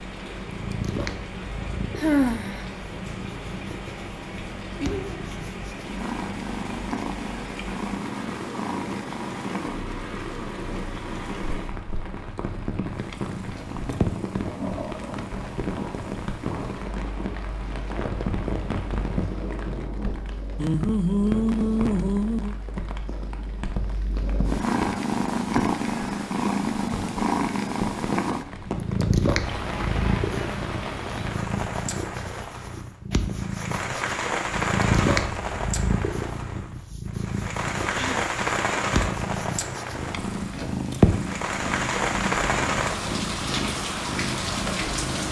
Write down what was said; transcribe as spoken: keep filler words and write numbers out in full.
(no speech)